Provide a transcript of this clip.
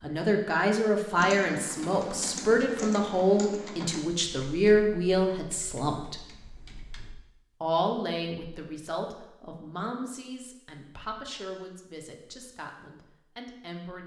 Another geyser of fire and smoke spurted from the hole into which the rear wheel had slumped. All lay with the result of Momsey's and Papa Sherwood's visit to Scotland and Ember